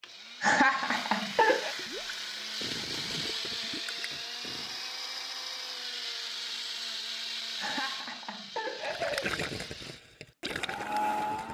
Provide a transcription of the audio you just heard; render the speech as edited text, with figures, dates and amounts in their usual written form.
(no speech)